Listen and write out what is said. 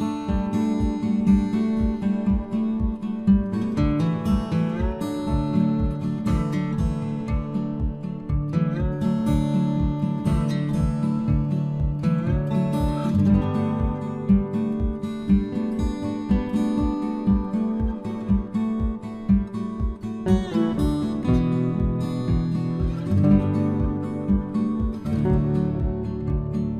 (no speech)